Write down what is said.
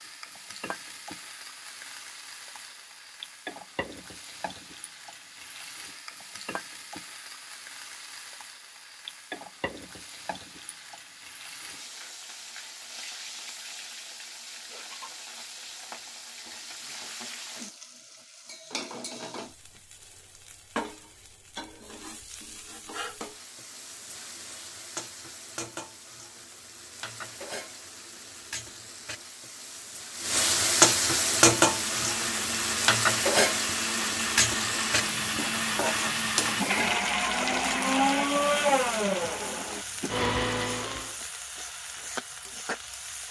(no speech)